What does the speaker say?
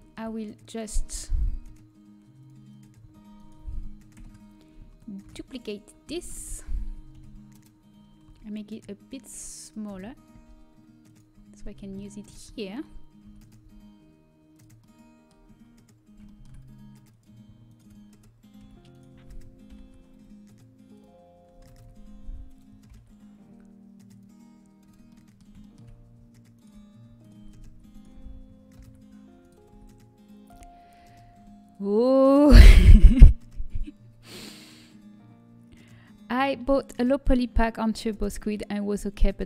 I will just duplicate this and make it a bit smaller so I can use it here. Oh, I bought a low poly pack on Turbo Squid and it was okay, but